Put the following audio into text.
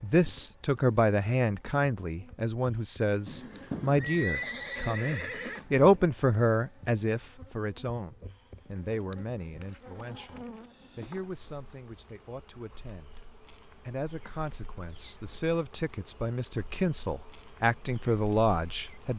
This took her by the hand kindly, as one who says, "My dear, come in." It opened for her as if for its own, and they were many and influential. But here was something which they ought to attend, and as a consequence the sale of tickets by Mr. Kinsale, acting for the lodge, had